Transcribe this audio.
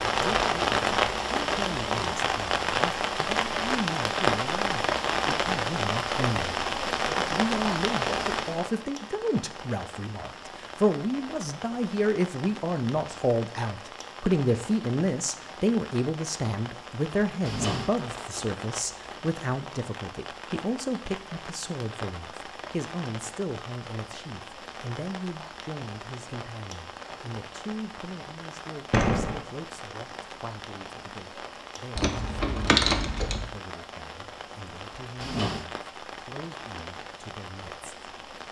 Off if they don't, Ralph remarked, for we must die here if we are not hauled out. Putting their feet in this, they were able to stand with their heads above the surface without difficulty. He also picked up a sword for Ralph. His own still hung in its sheath, and then he joined his companion, and the two criminal eyes were close to the ropes walked quietly to the gate. There was a free and they to him closed in to their midst.